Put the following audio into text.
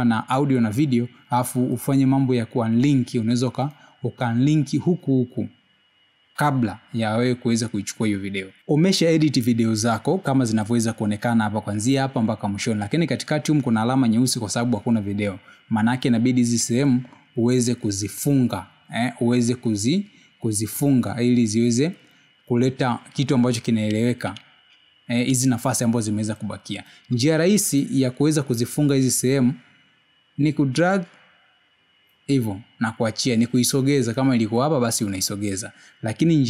na audio na video, alafu ufanye mambo ya kuunlink, unaweza ukaunlink huku kabla ya wewe kuweza kuichukua hiyo video. Umesha edit video zako kama zinavyoweza kuonekana hapa, kuanzia hapa mpaka mwishoni, lakini katikati huko kuna alama nyeusi kwa sababu hakuna video. Maana yake inabidi hizi sehemu uweze kuzifunga, uweze kuzifunga ili ziweze kuleta kitu ambacho kinaeleweka, hizi nafasi ambazo zimeweza kubakia. Njia rahisi ya kuweza kuzifunga hizi sehemu ni kudrag hivyo na kuachia, ni kuisogeza. Kama ilikuwa hapa basi unaisogeza, lakini